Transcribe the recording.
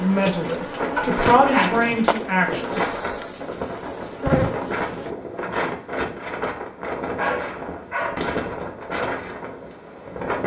mentally, to prod his brain to action.